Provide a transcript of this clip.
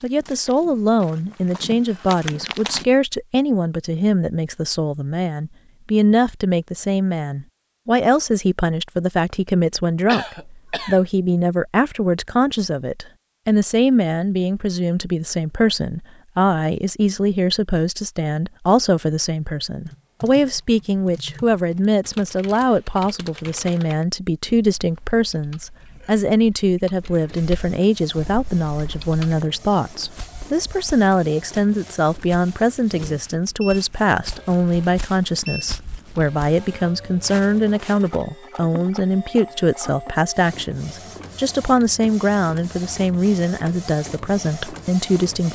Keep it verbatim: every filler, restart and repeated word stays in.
But yet the soul alone, in the change of bodies, would scarce to any one but to him that makes the soul the man, be enough to make the same man. Why else is he punished for the fact he commits when drunk, though he be never afterwards conscious of it? And the same man being presumed to be the same person, I is easily here supposed to stand also for the same person. A way of speaking which whoever admits must allow it possible for the same man to be two distinct persons, as any two that have lived in different ages without the knowledge of one another's thoughts. This personality extends itself beyond present existence to what is past only by consciousness, whereby it becomes concerned and accountable, owns and imputes to itself past actions, just upon the same ground and for the same reason as it does the present, in two distinct